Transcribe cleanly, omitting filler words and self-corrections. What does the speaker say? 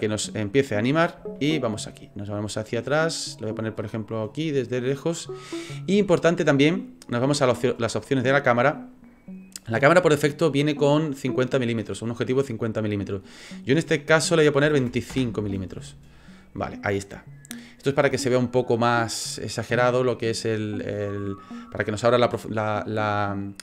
que nos empiece a animar. Y vamos aquí, nos vamos hacia atrás. Lo voy a poner por ejemplo aquí desde lejos. Y importante también, nos vamos a las opciones de la cámara. La cámara por defecto viene con 50 milímetros, un objetivo de 50 milímetros. Yo en este caso le voy a poner 25 milímetros. Vale, ahí está. Esto es para que se vea un poco más exagerado lo que es para que nos abra la